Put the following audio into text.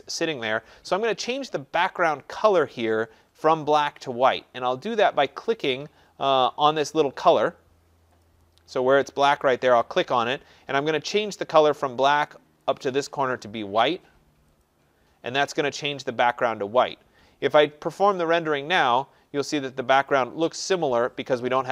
sitting there. So I'm going to change the background color here from black to white. And I'll do that by clicking on this little color. So where it's black right there, I'll click on it. And I'm going to change the color from black up to this corner to be white. And that's going to change the background to white. If I perform the rendering now, you'll see that the background looks similar because we don't have